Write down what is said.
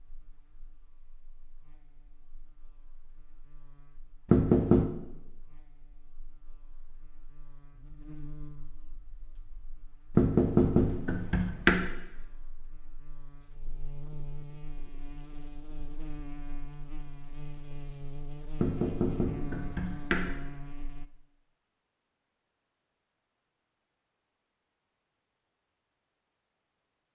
(no speech)